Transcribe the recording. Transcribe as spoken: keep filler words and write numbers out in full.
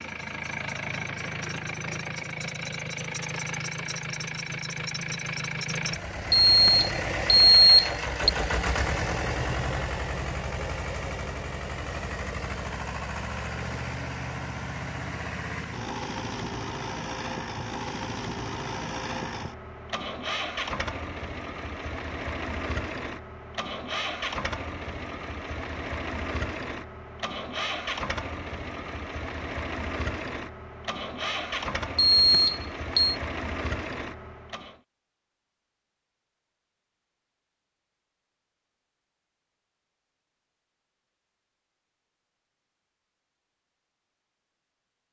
(no speech)